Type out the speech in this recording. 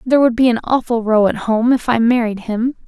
There would be an awful row at home if I married him.